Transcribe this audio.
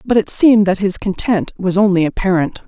but it seemed that his content was only apparent.